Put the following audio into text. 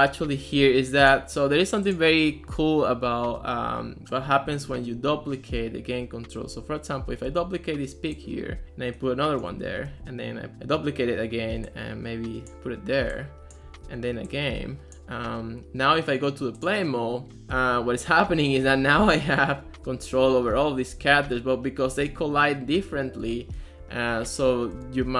actually here is that, so there is something very cool about what happens when you duplicate the gain control. So for example, if I duplicate this peak here and I put another one there, and then I duplicate it again and maybe put it there, and then again, now if I go to the play mode, what is happening is that now I have control over all these characters, but because they collide differently, so you might